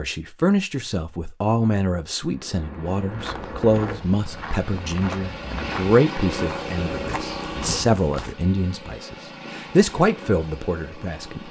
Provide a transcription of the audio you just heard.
She furnished herself with all manner of sweet-scented waters, cloves, musk, pepper, ginger, and a great piece of ambergris, and several other Indian spices. This quite filled the porter's basket,